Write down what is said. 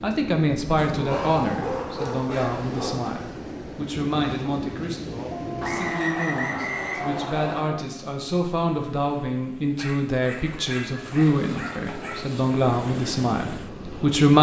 I think I may aspire to that honor, said Danglars with a smile, which reminded Monte Cristo of the sickly moods which bad artists are so fond of daubing into their pictures of ruin. "Sir," said Danglars with a smile, which reminded